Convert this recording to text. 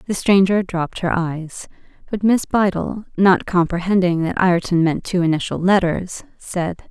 The stranger dropped her eyes, but Miss Bydel, not comprehending that Ireton meant 2 initial letters, said,